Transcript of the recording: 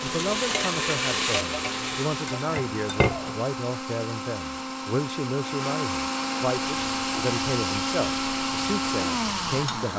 If the lovers Hanukkah had failed, he wanted to marry Deirdre right off there and then. Will she marry him? Quite that he paid it himself. The soothsayer came to the house